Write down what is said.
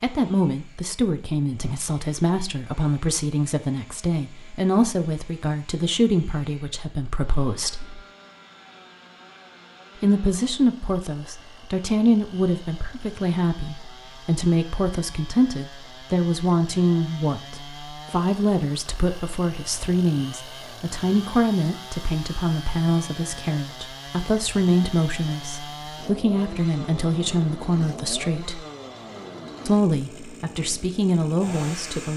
At that moment, the steward came in to consult his master upon the proceedings of the next day, and also with regard to the shooting party which had been proposed. In the position of Porthos, D'Artagnan would have been perfectly happy, and to make Porthos contented, there was wanting, what? 5 letters to put before his 3 names, a tiny coronet to paint upon the panels of his carriage. Athos remained motionless, looking after him until he turned the corner of the street. Slowly, after speaking in a low voice to the